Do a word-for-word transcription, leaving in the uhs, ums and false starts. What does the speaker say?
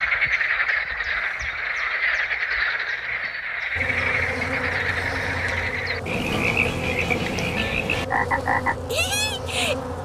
(no speech)